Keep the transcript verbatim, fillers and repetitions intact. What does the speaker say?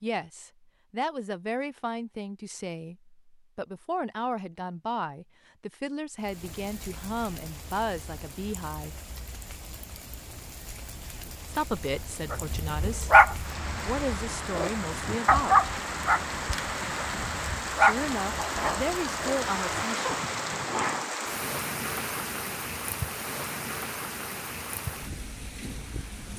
Yes, that was a very fine thing to say. But before an hour had gone by, the fiddler's head began to hum and buzz like a beehive. Stop a bit, said Fortunatus. What is this story mostly about? Sure enough, there he stood on a seashore.